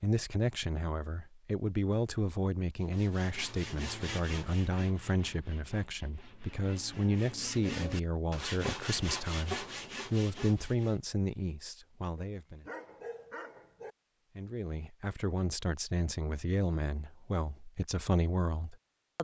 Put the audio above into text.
In this connection, however, it would be well to avoid making any rash statements regarding undying friendship and affection, because when you next see Eddie or Walter at Christmas time, you will have been 3 months in the East, while they have been in... And really, after one starts dancing with Yale men, well, it's a funny world.